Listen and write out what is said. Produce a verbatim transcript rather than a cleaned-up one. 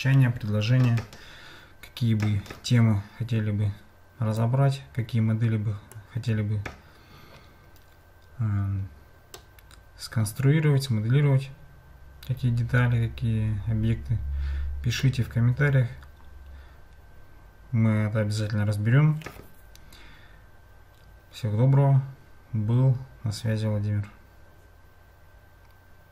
Предложения, какие бы темы хотели бы разобрать, какие модели бы хотели бы э, сконструировать, смоделировать, какие детали, какие объекты. Пишите в комментариях, мы это обязательно разберем. Всего доброго, был на связи Владимир.